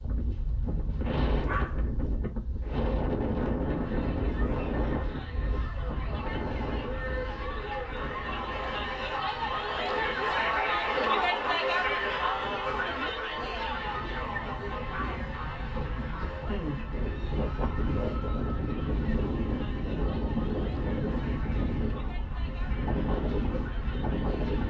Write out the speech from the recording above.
(no speech)